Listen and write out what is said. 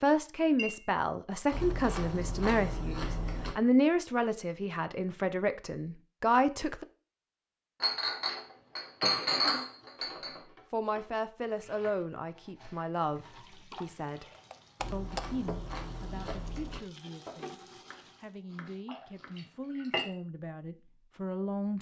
First came Miss Bell, a second cousin of Mr. Merrithew's, and the nearest relative he had in Fredericton. Guy took "For my fair Phyllis alone I keep my love," he said. Told him about the future of the affair, having indeed kept him fully informed about it for a long